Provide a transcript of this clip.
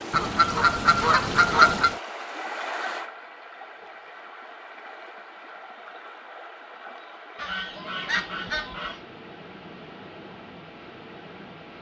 (no speech)